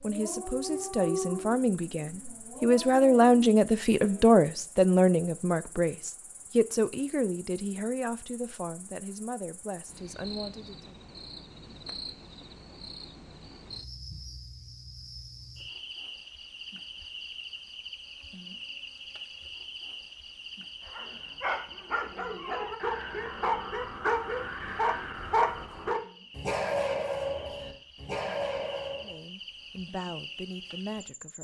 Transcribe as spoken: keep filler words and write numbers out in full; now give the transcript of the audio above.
When his supposed studies in farming began, he was rather lounging at the feet of Doris than learning of Mark Brace. Yet so eagerly did he hurry off to the farm that his mother blessed his unwanted attention. And bowed beneath the magic of her